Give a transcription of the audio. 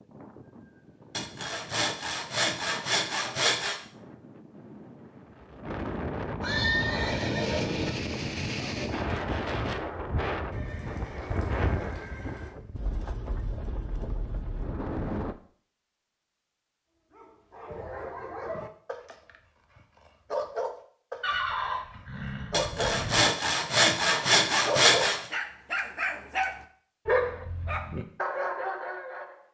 (no speech)